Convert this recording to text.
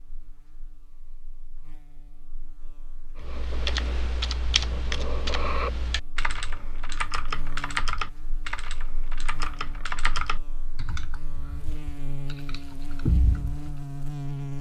(no speech)